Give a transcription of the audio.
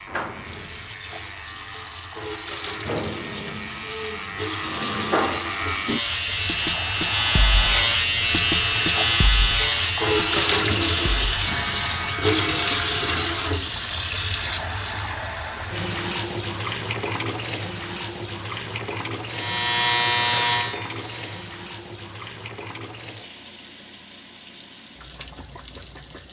(no speech)